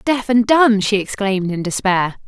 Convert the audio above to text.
deaf and dumb!" she exclaimed in despair.